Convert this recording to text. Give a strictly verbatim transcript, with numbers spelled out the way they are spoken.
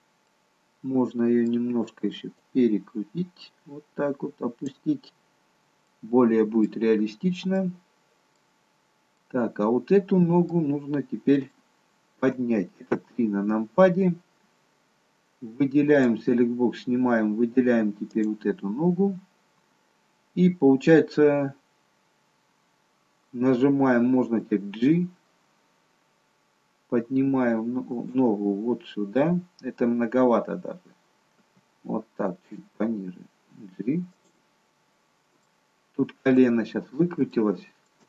Можно ее немножко еще перекрутить, вот так вот опустить. Более будет реалистично. Так, а вот эту ногу нужно теперь поднять. Это три на нампаде. Выделяем Select Box, снимаем, выделяем теперь вот эту ногу. И получается, нажимаем, можно теперь G. Поднимаем ногу вот сюда. Это многовато даже. Вот так, чуть пониже. G. Тут колено сейчас выкрутилось.